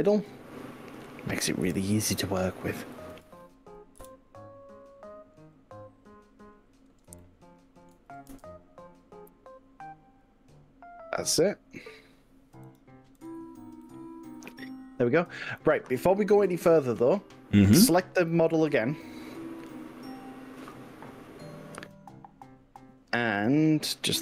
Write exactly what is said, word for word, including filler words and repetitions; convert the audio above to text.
Middle makes it really easy to work with. That's it. There we go. Right, before we go any further though, mm-hmm. select the model again. And just